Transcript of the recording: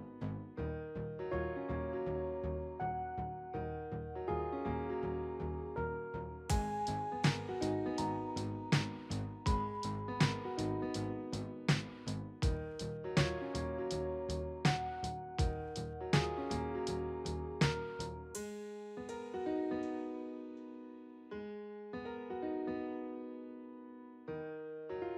(no speech)